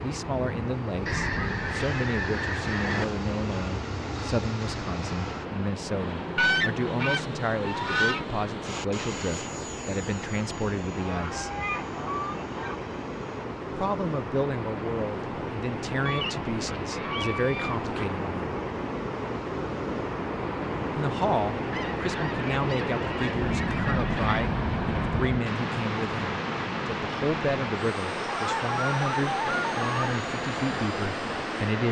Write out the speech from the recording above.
these smaller inland lakes, so many of which are seen in northern Illinois, southern Wisconsin, and Minnesota, are due almost entirely to the great deposits of glacial drift that have been transported with the ice. The problem of building a world and then tearing it to pieces is a very complicated one. In the hall, Crispin could now make out the figures of Colonel Pry and of 3 men who came with him, that the whole bed of the river was from 100 to 150 feet deeper than it is